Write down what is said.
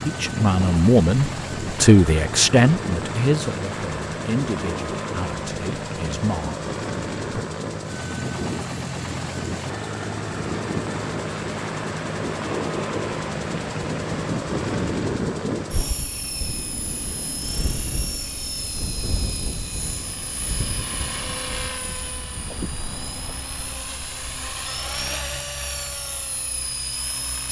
each man and woman to the extent that his or her individuality is marked.